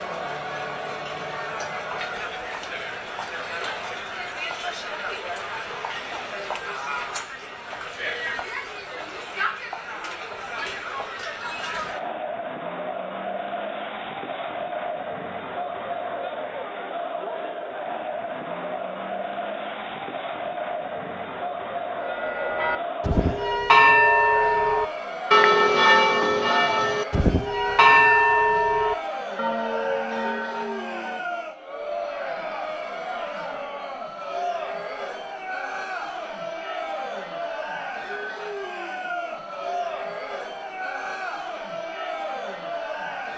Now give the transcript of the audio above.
(no speech)